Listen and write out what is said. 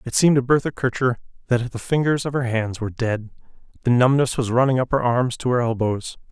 It seemed to Bertha Kircher that the fingers of her hands were dead. The numbness was running up her arms to her elbows.